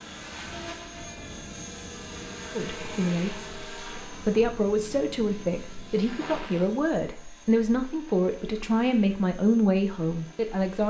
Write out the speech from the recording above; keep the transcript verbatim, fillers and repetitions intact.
But the uproar was so terrific that he could not hear a word, and there was nothing for it but to try and make my own way home. Alexander